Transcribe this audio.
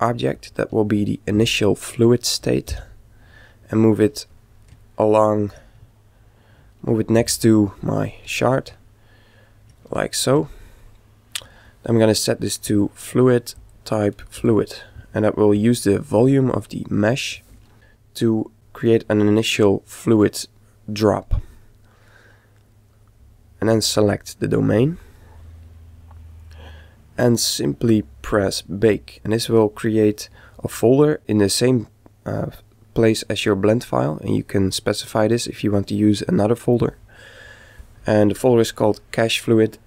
object that will be the initial fluid state and move it next to my shard like so. I'm going to set this to fluid type fluid, and that will use the volume of the mesh to create an initial fluid drop. And then select the domain and simply press bake, and this will create a folder in the same place as your blend file, and you can specify this if you want to use another folder. And the folder is called cache fluid,